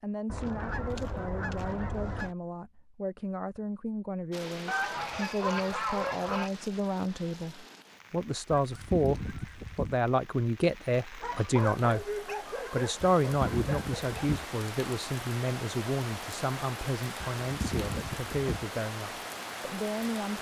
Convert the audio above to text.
And then soon after they departed, riding toward Camelot, where King Arthur and Queen Guinevere were, and for the most part all the knights of the Round Table. What the stars are for, what they are like when you get there, I do not know. But a starry night would not be so beautiful if it was simply meant as a warning to some unpleasant financier that Cathedral were going up. There in the